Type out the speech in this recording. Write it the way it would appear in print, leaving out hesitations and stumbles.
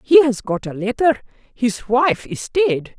He has got a letter. His wife is dead.